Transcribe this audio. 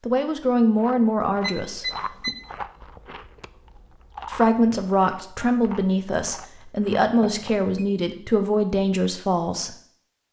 The way was growing more and more arduous. Fragments of rocks trembled beneath us, and the utmost care was needed to avoid dangerous falls.